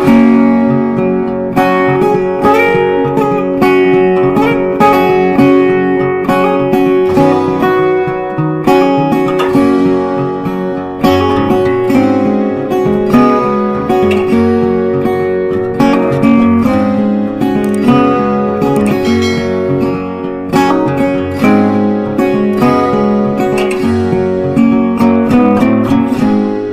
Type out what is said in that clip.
(no speech)